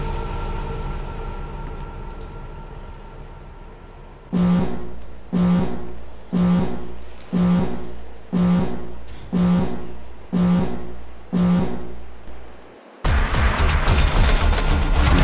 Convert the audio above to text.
(no speech)